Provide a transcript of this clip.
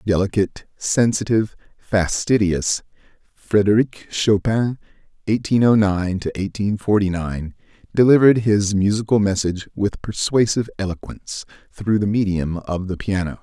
delicate, sensitive, fastidious. Frédéric Chopin, 1809 to 1849, delivered his musical message with persuasive eloquence through the medium of the piano.